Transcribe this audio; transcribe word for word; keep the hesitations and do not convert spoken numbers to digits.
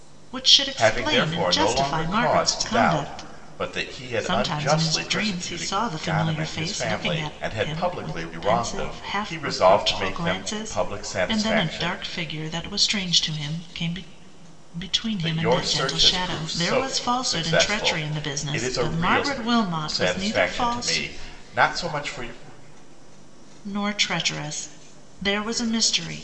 which should explain and justify Margaret's conduct. But that he had Sometimes unjustly in his dreams he saw the familiar face looking at and had him publicly wronged them. He resolved to make glances, them public satisfaction. And then a dark figure that was strange to him came be between him and that gentle shadow. There was falsehood and treachery in the business, but Margaret Wilmot was neither false me, not so much for you nor treacherous. There was a mystery,